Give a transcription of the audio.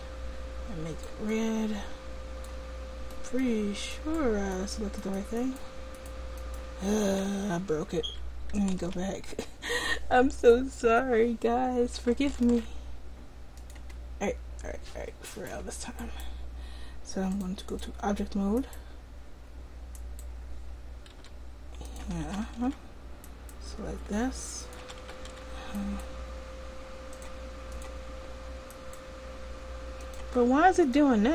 and make it red. Pretty sure I selected the right thing. I broke it. Let me go back. I'm so sorry, guys. Forgive me. Alright. For real this time. So I'm going to go to object mode. Yeah. Select this. But why is it doing that?